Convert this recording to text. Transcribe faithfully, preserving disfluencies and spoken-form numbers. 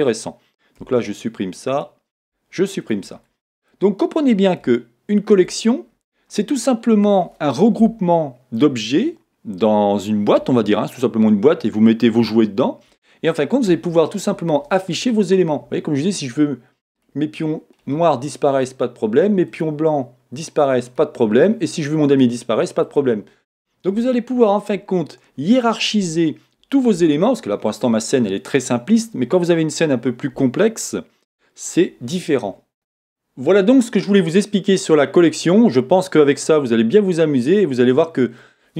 intéressant. Donc là, je supprime ça, je supprime ça. Donc comprenez bien qu'une collection, c'est tout simplement un regroupement d'objets dans une boîte, on va dire, hein, tout simplement une boîte, et vous mettez vos jouets dedans. Et en fin de compte, vous allez pouvoir tout simplement afficher vos éléments. Vous voyez, comme je disais, si je veux mes pions noirs disparaissent, pas de problème, mes pions blancs disparaissent, pas de problème, et si je veux mon damier disparaisse, pas de problème. Donc vous allez pouvoir en fin de compte hiérarchiser tous vos éléments, parce que là pour l'instant ma scène elle est très simpliste, mais quand vous avez une scène un peu plus complexe, c'est différent. Voilà donc ce que je voulais vous expliquer sur la collection. Je pense qu'avec ça vous allez bien vous amuser et vous allez voir que